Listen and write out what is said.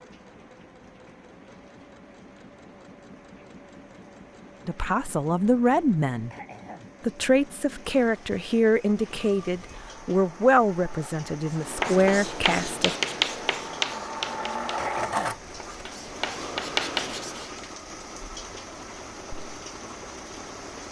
The apostle of the red men. The traits of character here indicated were well represented in the square cast of